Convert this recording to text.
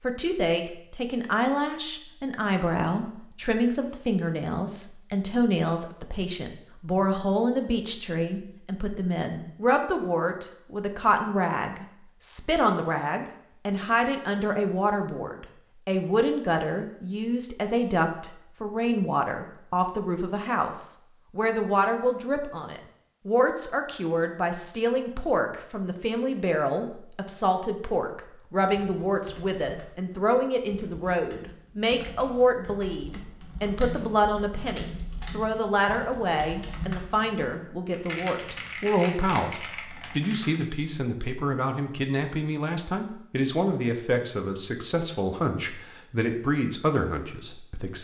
For toothache, take an eyelash, an eyebrow, trimmings of the fingernails and toenails of the patient. Bore a hole in a beech tree and put them in. Rub the wart with a cotton rag. Spit on the rag and hide it under a water board, a wooden gutter used as a duct for rain water, off the roof of a house, where the water will drip on it. Warts are cured by stealing pork from the family barrel of salted pork, rubbing the warts with it, and throwing it into the road. Make a wart bleed and put the blood on a penny. Throw the latter away and the finder will get the wart. We're old pals. Did you see the piece in the paper about him kidnapping me last time? It is one of the effects of a successful hunch that it breeds other hunches. With